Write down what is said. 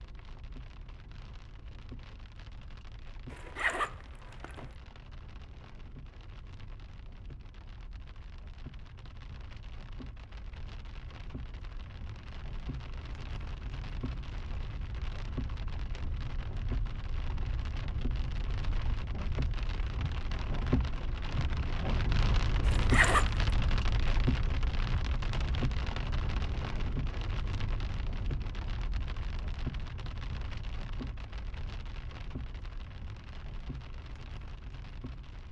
(no speech)